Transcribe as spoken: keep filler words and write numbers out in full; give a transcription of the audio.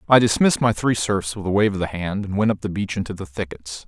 I dismissed my three serfs with a wave of the hand and went up the beach into the thickets.